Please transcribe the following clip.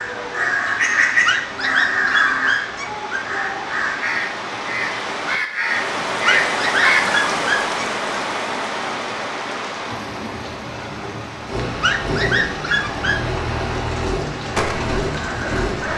(no speech)